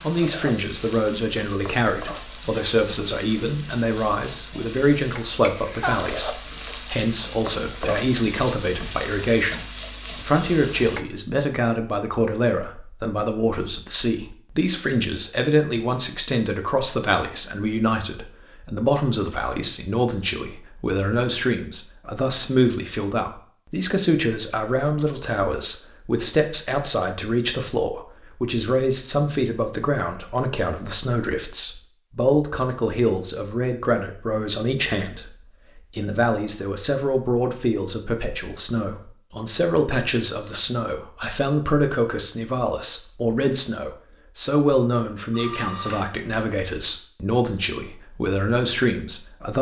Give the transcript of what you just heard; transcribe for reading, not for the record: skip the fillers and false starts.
On these fringes the roads are generally carried, for their surfaces are even and they rise with a very gentle slope up the valleys. Hence, also, they are easily cultivated by irrigation. The frontier of Chile is better guarded by the Cordillera than by the waters of the sea. These fringes evidently once extended across the valleys and were united, and the bottoms of the valleys in northern Chile, where there are no streams, are thus smoothly filled up. These casuchas are round little towers with steps outside to reach the floor, which is raised some feet above the ground on account of the snowdrifts. Bold conical hills of red granite rose on each hand. In the valleys there were several broad fields of perpetual snow. On several patches of the snow I found the Protococcus nivalis, or red snow, so well known from the accounts of Arctic navigators. Northern Chile, where there are no streams, are